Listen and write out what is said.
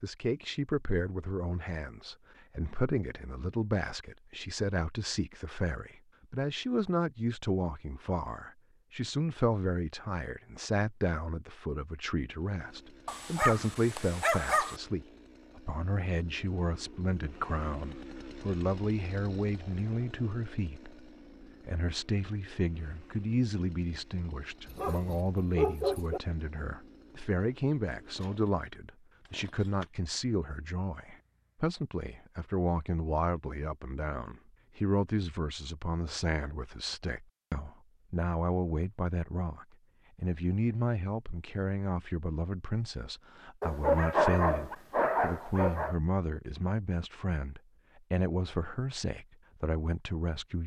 This cake she prepared with her own hands, and putting it in a little basket, she set out to seek the fairy. But as she was not used to walking far, she soon felt very tired and sat down at the foot of a tree to rest, and presently fell fast asleep. Upon her head she wore a splendid crown, her lovely hair waved nearly to her feet, and her stately figure could easily be distinguished among all the ladies who attended her. The fairy came back so delighted that she could not conceal her joy. Presently, after walking wildly up and down, he wrote these verses upon the sand with his stick. Now I will wait by that rock, and if you need my help in carrying off your beloved princess, I will not fail you, for the queen, her mother, is my best friend, and it was for her sake that I went to rescue